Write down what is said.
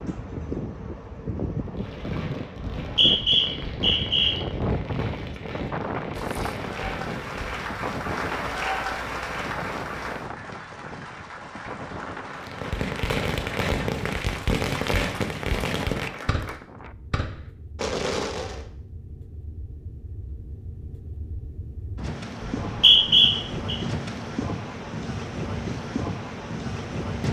(no speech)